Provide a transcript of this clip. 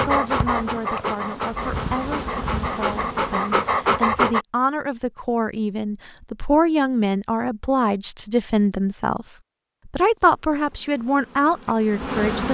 Paul did not enjoy the cardinal, but forever seeking quarrels with him; and for the honour of the corps even, the poor young men are obliged to defend themselves." "But I thought perhaps you had worn out all your courage